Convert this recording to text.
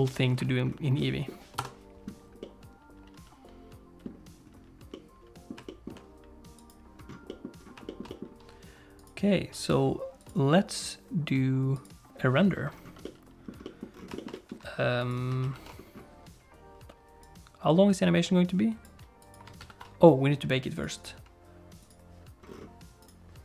thing to do in Eevee. Okay, so let's do a render. How long is the animation going to be? Oh, we need to bake it first.